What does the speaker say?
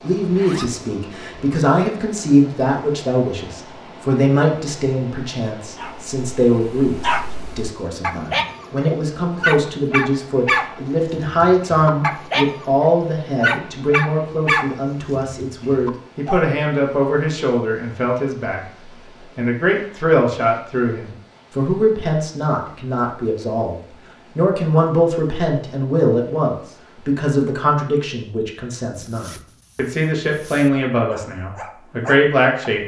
Leave me to speak, because I have conceived that which thou wishest. For they might disdain perchance, since they were brute, discourse of mine. When it was come close to the bridge's foot, it lifted high its arm with all the head, to bring more closely unto us its word. He put a hand up over his shoulder and felt his back, and a great thrill shot through him. For who repents not cannot be absolved, nor can one both repent and will at once, because of the contradiction which consents none. We could see the ship plainly above us now, a great black shape